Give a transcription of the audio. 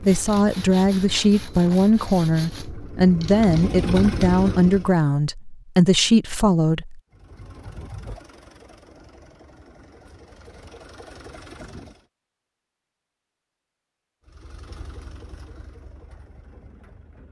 They saw it drag the sheet by one corner, and then it went down underground, and the sheet followed.